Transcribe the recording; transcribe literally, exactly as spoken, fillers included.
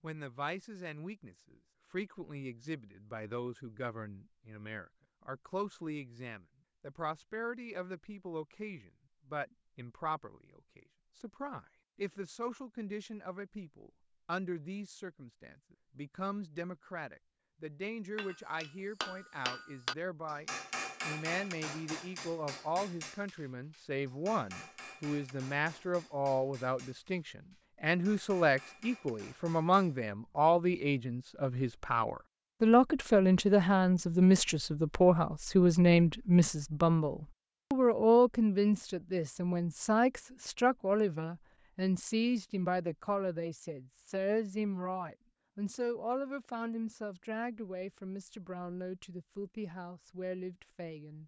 when the vices and weaknesses frequently exhibited by those who govern in America are closely examined, the prosperity of the people occasions, but improperly occasions, surprise. If the social condition of a people under these circumstances becomes democratic, the danger which I here point out is thereby a man may be the equal of all his countrymen save one, who is the master of all without distinction, and who selects equally from among them all the agents of his power. The locket fell into the hands of the mistress of the poorhouse, who was named Missus Bumble. We were all convinced at this, and when Sikes struck Oliver and seized him by the collar, they said, "Serves him right." And so Oliver found himself dragged away from Mister Brownlow to the filthy house where lived Fagin.